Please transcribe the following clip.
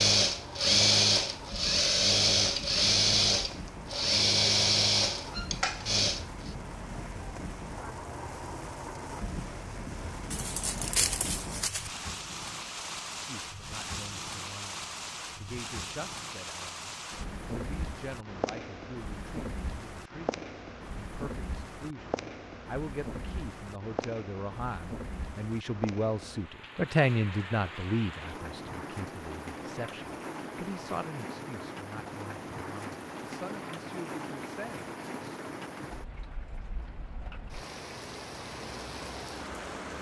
The gate is shut, said Alan. These gentlemen like a truly in perfect seclusion. I will get the key from the Hotel de Rohan, and we shall be well suited. D'Artagnan did not believe Athos to be capable of deception, but he sought an excuse for not going to the line. The son of Monsieur de Courcelles.